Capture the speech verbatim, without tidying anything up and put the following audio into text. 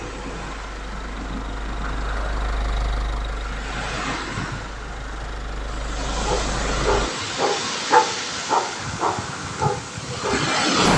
(no speech)